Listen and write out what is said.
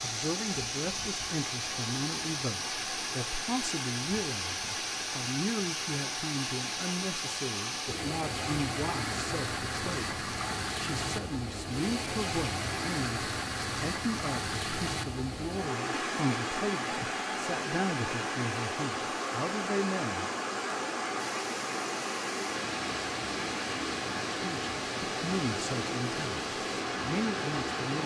observing the breathless interest the moment evoked, or possibly realizing how nearly she had come to an unnecessary but not unwise self-betrayal, she suddenly smoothed her way and, taking up a piece of embroidery from the table, sat down with it in her hand. How did they manage? Many such encounters. Many once